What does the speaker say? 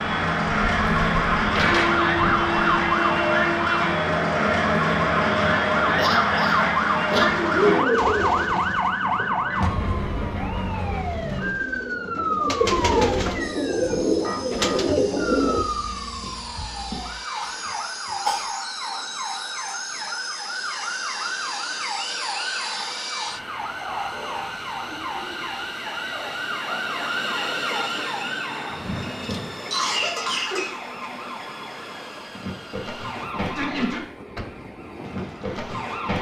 (no speech)